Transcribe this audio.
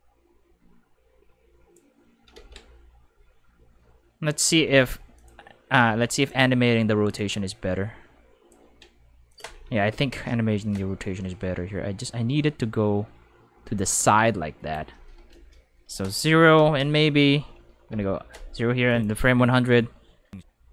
Let's see if animating the rotation is better. Yeah, I think animating the rotation is better here. I need it to go to the side like that. So 0 and maybe I'm gonna go 0 here and the frame 100.